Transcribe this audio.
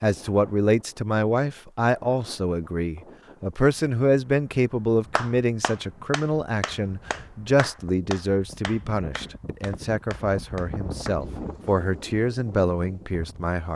As to what relates to my wife, I also agree. A person who has been capable of committing such a criminal action justly deserves to be punished, and sacrifice her himself, for her tears and bellowing pierced my heart.